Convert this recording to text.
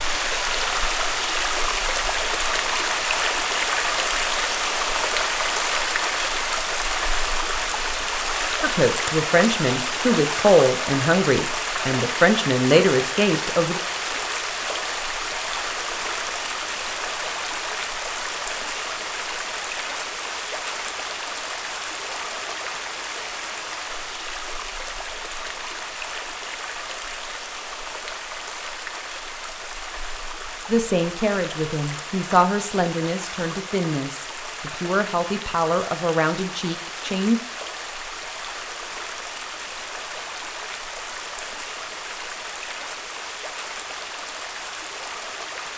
Tacos were Frenchmen who was cold and hungry, and the Frenchmen later escaped over the same carriage with him. He saw her slenderness turn to thinness, the pure, healthy pallor of her rounded cheek changed